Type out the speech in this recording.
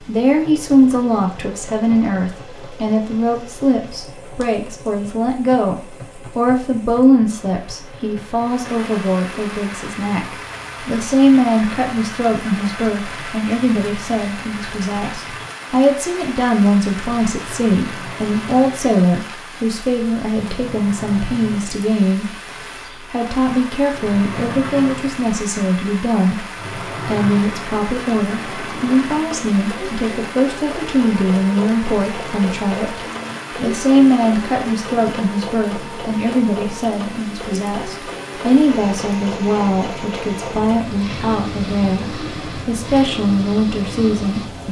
There he swings aloft twixt heaven and earth, and if the rope slips, breaks, or is let go, or if the bowline slips, he falls overboard or breaks his neck. The same man cut his throat in his berth, and everybody said he was possessed. I had seen it done once or twice at sea, and an old sailor, whose favor I had taken some pains to gain, had taught me carefully everything which was necessary to be done, and in its proper order, and advised me to take the first opportunity when we were in port and try it. The same man cut his throat in his berth, and everybody said he was possessed. Any vessel does well which gets violently out of air, especially in the winter season,